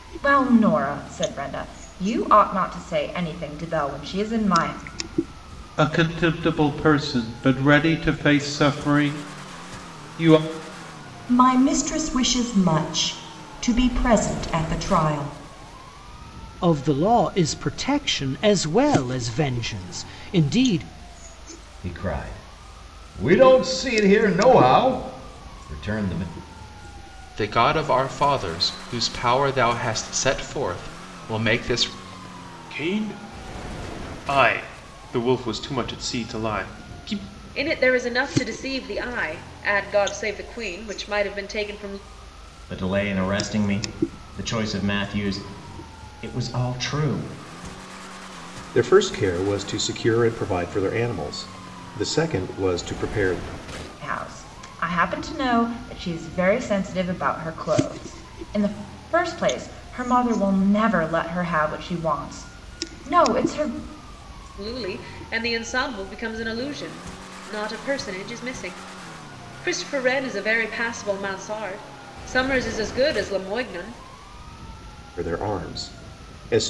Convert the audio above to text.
Well, Nora, said Brenda, you ought not to say anything to Belle when she is in my... A contemptible person, but ready to face suffering. You are... My mistress wishes much to be present at the trial. Of the law is protection as well as vengeance. Indeed, he cried. We don't see it here nohow, returned the man. The God of our fathers, whose power thou hast set forth, will make this... Cain? Aye. The wolf was too much at sea to lie. In it there is enough to deceive the eye. Add God save the Queen, which might have been taken from... The delay in arresting me, the choice of Matthews, it was all true. Their first care was to secure and provide for their animals. The second was to prepare the house. I happen to know that she is very sensitive about her clothes. In the first place, her mother will never let her have what she wants. No, it's her... Luli, and the ensemble becomes an illusion. Not a personage is missing. Christopher Wren is a very passable Mansard. Summers is as good as Lamoignon. For their arms. As